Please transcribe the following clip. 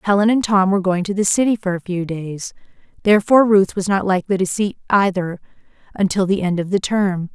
Helen and Tom were going to the city for a few days. Therefore, Ruth was not likely to see either until the end of the term.